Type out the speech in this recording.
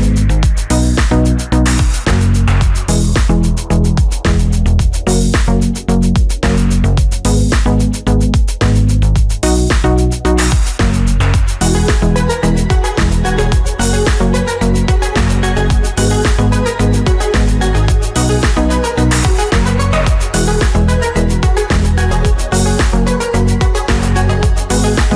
(no speech)